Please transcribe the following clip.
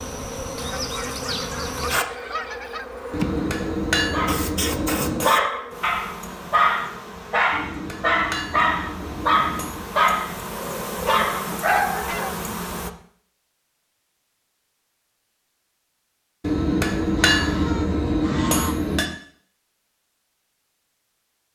(no speech)